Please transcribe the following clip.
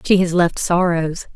She has left sorrows.